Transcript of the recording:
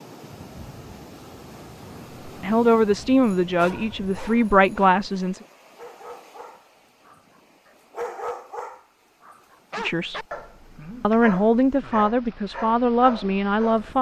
Held over the steam of the jug each of the 3 bright glasses into features. Father and holding to Father because Father loves me and I love Father.